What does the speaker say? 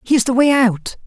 Here's the way out.